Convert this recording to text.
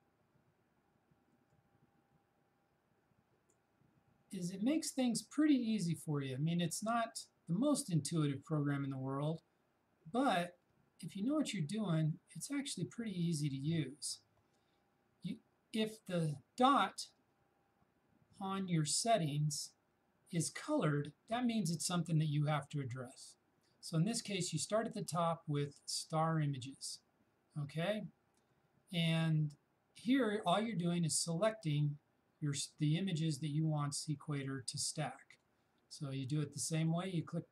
is it makes things pretty easy for you. I mean, it's not the most intuitive program in the world, but if you know what you're doing, it's actually pretty easy to use. If the dot on your settings is colored, that means it's something that you have to address. So in this case, you start at the top with star images. Okay? And here, all you're doing is selecting the images that you want Sequator to stack. So you do it the same way. You click